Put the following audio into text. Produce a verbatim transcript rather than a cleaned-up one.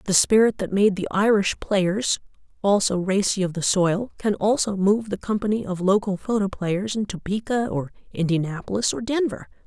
The spirit that made the Irish Players, also racy of the soil, can also move the company of local photo players in Topeka or Indianapolis or Denver.